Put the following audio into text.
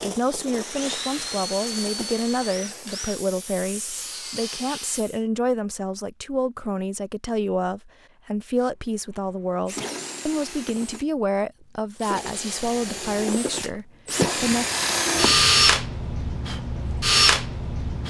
We've no sooner finished one squabble than they begin another, the pert little fairies. They can't sit and enjoy themselves like two old cronies I could tell you of, and feel at peace with all the world. Ben was beginning to be aware of that as he swallowed the fiery mixture.